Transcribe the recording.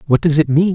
What does it mean?